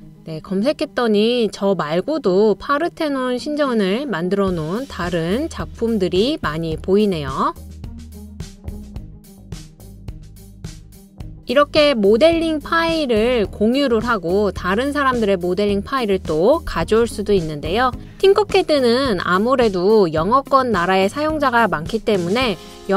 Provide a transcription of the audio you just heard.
네, 검색했더니 저 말고도 파르테논 신전을 만들어 놓은 다른 작품들이 많이 보이네요. 이렇게 모델링 파일을 공유를 하고 다른 사람들의 모델링 파일을 또 가져올 수도 있는데요. 팅커캐드는 아무래도 영어권 나라의 사용자가 많기 때문에